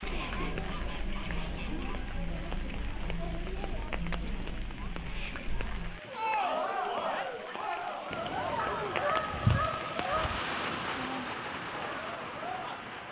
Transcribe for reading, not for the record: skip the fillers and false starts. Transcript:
(no speech)